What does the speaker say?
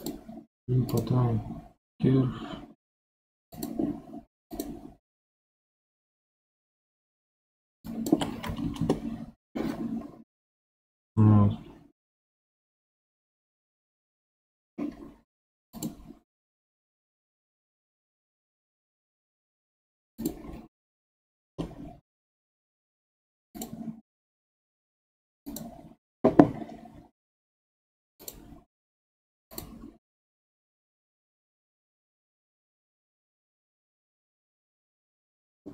И потом curve. Вот.